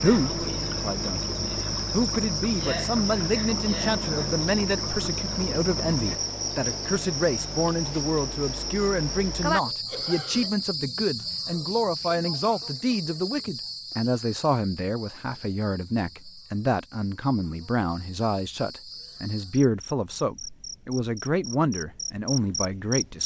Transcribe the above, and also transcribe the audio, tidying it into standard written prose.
Who? cried Don Quixote. Who could it be but some malignant enchanter of the many that persecute me out of envy, that accursed race born into the world to obscure and bring to naught the achievements of the good, and glorify and exalt the deeds of the wicked? And as they saw him there with half a yard of neck, and that uncommonly brown, his eyes shut, and his beard full of soap, it was a great wonder, and only by great